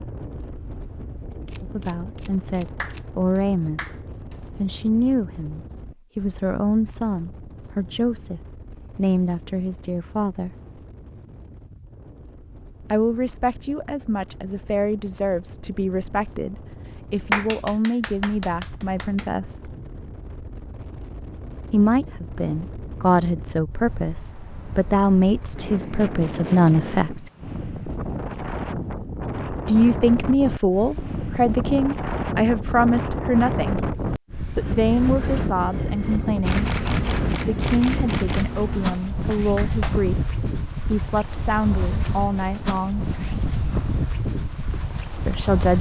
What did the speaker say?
up about and said Oremus, and she knew him. He was her own son, her Joseph, named after his dear father. I will respect you as much as a fairy deserves to be respected, if you will only give me back my princess. He might have been, God had so purposed, but thou madest his purpose of none effect. Do you think me a fool? Cried the king. I have promised her nothing. But vain were her sobs and complainings. The king had taken opium to lull his grief. He slept soundly all night long. Shall judge